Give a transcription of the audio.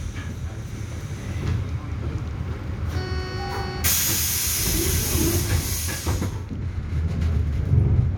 (no speech)